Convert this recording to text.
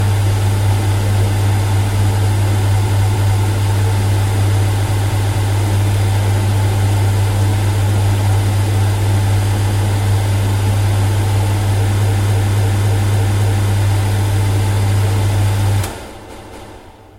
(no speech)